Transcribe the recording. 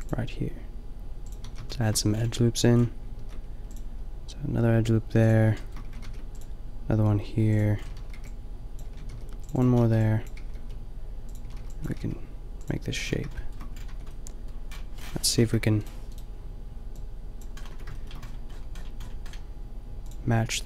right here. Let's add some edge loops in. So another edge loop there, another one here, one more there. We can make this shape. Let's see if we can match